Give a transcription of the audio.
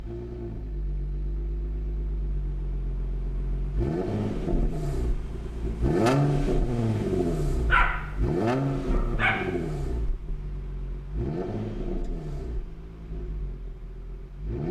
(no speech)